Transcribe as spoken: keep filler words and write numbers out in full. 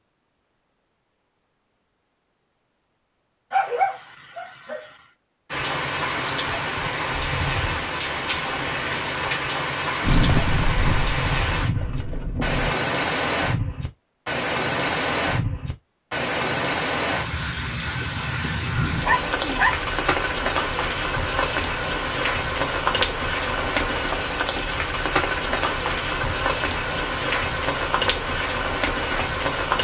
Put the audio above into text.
(no speech)